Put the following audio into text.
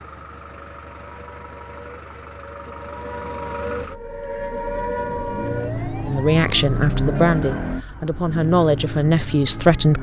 On the reaction after the brandy, and upon her knowledge of her nephew's threatened